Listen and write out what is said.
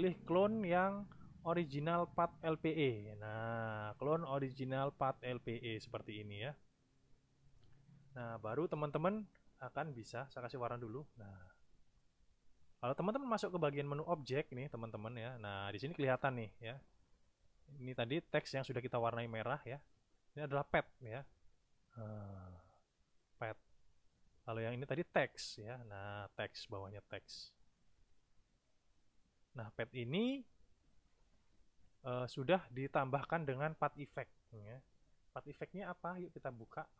pilih clone yang original path LPE. Nah, clone original path LPE seperti ini ya. Nah, baru teman-teman akan bisa, saya kasih warna dulu. Nah, kalau teman-teman masuk ke bagian menu objek nih teman-teman ya. Nah, di sini kelihatan nih ya. Ini tadi teks yang sudah kita warnai merah ya. Ini adalah path ya. Path. Lalu yang ini tadi teks ya. Nah, teks, bawahnya teks. Nah, path ini sudah ditambahkan dengan path effect ya. Path effect-nya apa? Yuk kita buka.